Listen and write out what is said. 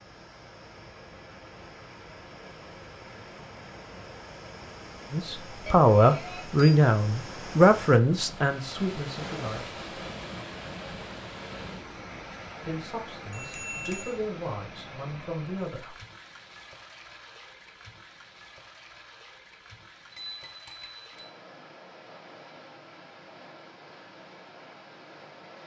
Power, renown, reverence, and sweetness of delight. In substance, differ their rights one from the other.